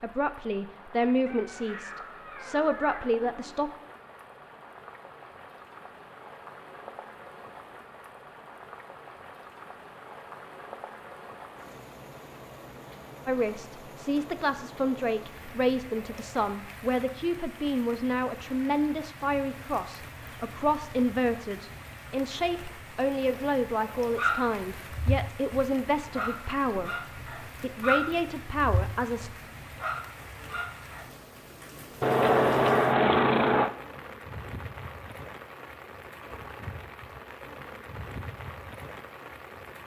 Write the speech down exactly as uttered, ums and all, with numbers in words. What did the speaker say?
Abruptly, their movement ceased, so abruptly that the stock my wrist, seized the glasses from Drake, raised them to the sun. Where the cube had been was now a tremendous fiery cross, a cross inverted. In shape, only a globe like all its kind, yet it was invested with power. It radiated power as a